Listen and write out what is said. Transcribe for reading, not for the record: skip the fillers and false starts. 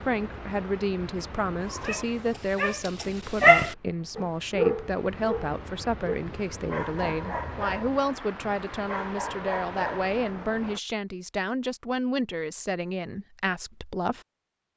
Frank had redeemed his promise to see that there was something put up in small shape that would help out for supper in case they were delayed. Why, who else would try to turn on Mr. Darrel that way and burn his shanties down just when winter is setting in?" asked Bluff.